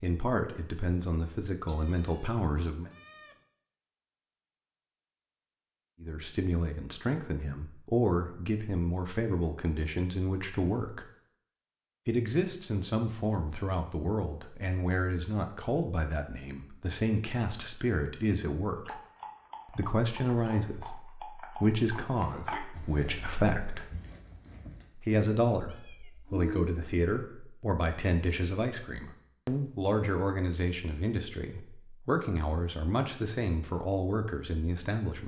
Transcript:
In part, it depends on the physical and mental powers of man. Either stimulate and strengthen him, or give him more favorable conditions in which to work. It exists in some form throughout the world, and where it is not called by that name, the same caste spirit is at work. The question arises, which is cause, which effect? He has $1. Will he go to the theater, or buy 10 dishes of ice cream? Larger organization of industry, working hours are much the same for all workers in the establishment.